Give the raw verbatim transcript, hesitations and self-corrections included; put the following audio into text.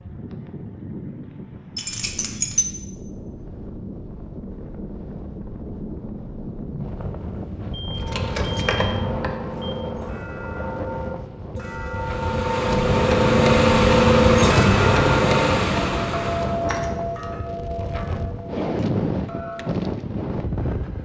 (no speech)